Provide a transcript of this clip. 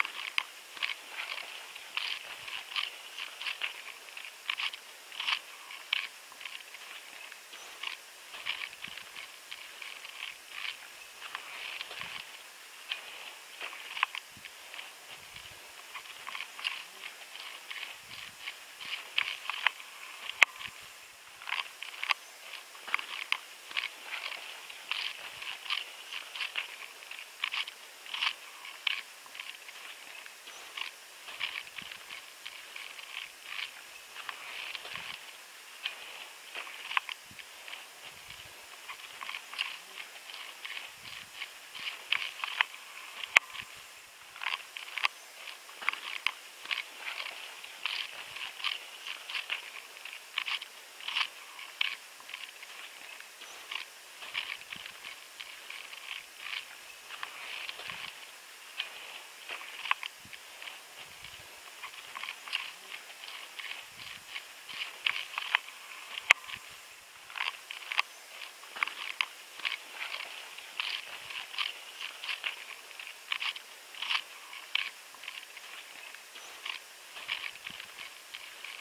(no speech)